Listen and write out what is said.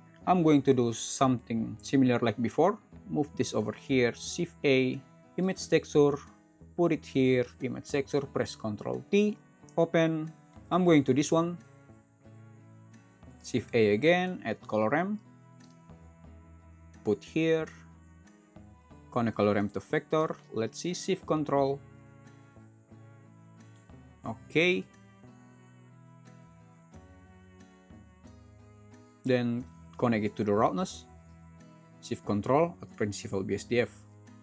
I'm going to do something similar like before. Move this over here, Shift A, image texture, put it here, image texture, press Ctrl T, open. I'm going to this one, Shift A again, add color ramp, put here, connect color ramp to vector. Let's see, Shift Ctrl. Okay. Then connect it to the roughness. Shift Ctrl, add principal BSDF.